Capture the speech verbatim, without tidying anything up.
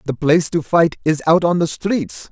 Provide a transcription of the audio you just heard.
The place to fight is out on the streets.